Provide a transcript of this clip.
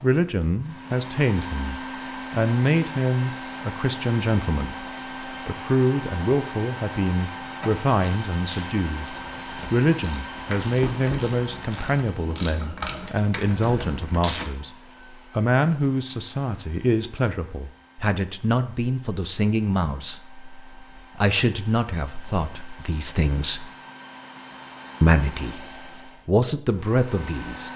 Religion has tamed him and made him a Christian gentleman. The crude and willful have been refined and subdued. Religion has made him the most companionable of men and indulgent of masters, a man whose society is pleasurable. Had it not been for the Singing Mouse, I should not have thought these things. Humanity, was it the breath of these